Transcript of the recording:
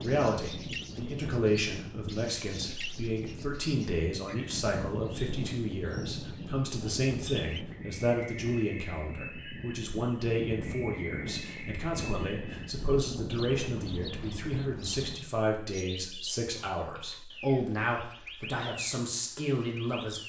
reality, the intercalation of the Mexicans being 13 days on each cycle of 52 years, comes to the same thing as that of the Julian calendar, which is 1 day in 4 years, and consequently supposes the duration of the year to be 365 days 6 hours. Old now, but I have some skill in lovers'